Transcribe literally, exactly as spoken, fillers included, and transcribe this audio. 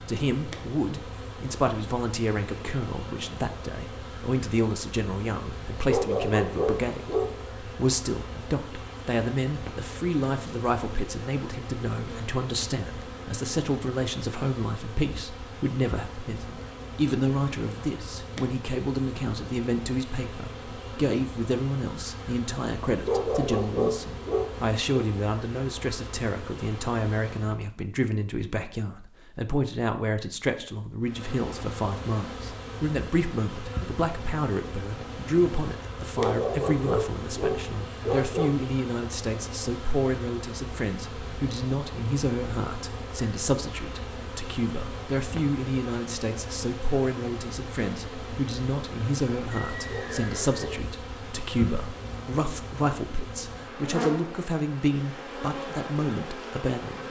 To him, Wood, in spite of his volunteer rank of colonel, which that day, owing to the illness of General Young, had placed him in command of a brigade, was still a doctor. They are the men that the free life of the rifle pits enabled him to know and to understand, as the settled relations of home life and peace would never have permitted. Even the writer of this, when he cabled an account of the event to his paper, gave, with everyone else, the entire credit to General Wilson. I assured him that under no stress of terror could the entire American army have been driven into his backyard, and pointed out where it had stretched along the ridge of hills for five miles, where in that brief moment the black powder it burned drew upon it the fire of every rifle in the Spanish line. There are few in the United States so poor in relatives and friends who does not in his own heart send a substitute to Cuba. There are few in the United States so poor in relatives and friends who does not in his own heart send a substitute to Cuba. Rough rifle pits, which had the look of having been but that moment abandoned.